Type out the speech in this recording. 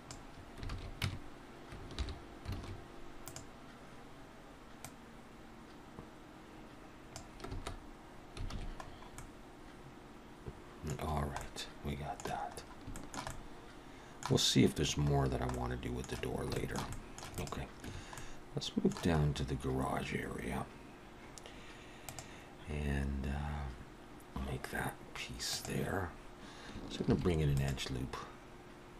All right, we got that. We'll see if there's more that I want to do with the door later. Okay, let's move down to the garage area and make that piece there. So I'm going to bring in an edge loop